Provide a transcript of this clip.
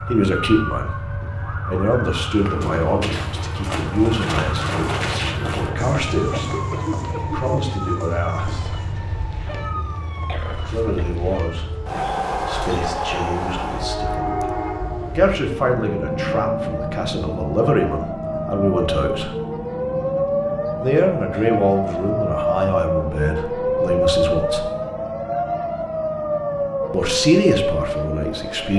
He was a cute man, and he understood that my object was to keep him using my instructions before Carstairs. He promised to do what I asked. Clever as he was, his face changed and he stiffened. Gertrude finally got a trap from the Casanova liveryman, and we went out. There, in a grey-walled room in a high iron bed, lay Mrs. Watson. The more serious part of the night's experience